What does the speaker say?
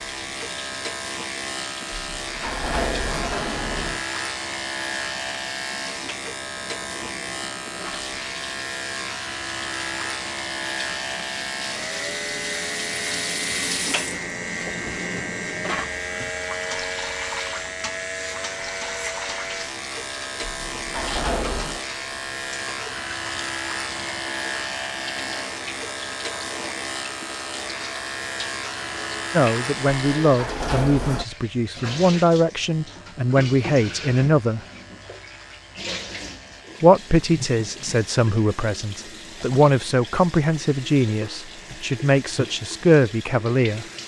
Know that when we love, the movement is produced in one direction, and when we hate, in another. What pity 'tis, said some who were present, that one of so comprehensive a genius should make such a scurvy cavalier.